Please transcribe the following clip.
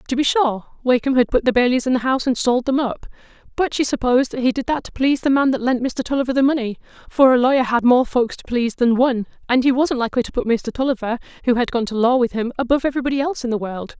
To be sure, Wakem had put the Baileys in the house and sold them up, but she supposed that he did that to please the man that lent Mr. Tulliver the money, for a lawyer had more folks to please than one, and he wasn't likely to put Mr. Tulliver, who had gone to law with him, above everybody else in the world.